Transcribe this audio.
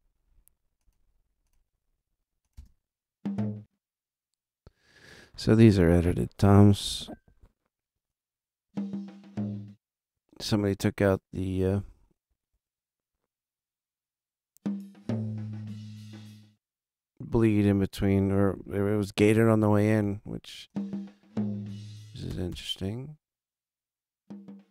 So these are edited toms. Somebody took out the bleed in between, or it was gated on the way in, which this is interesting.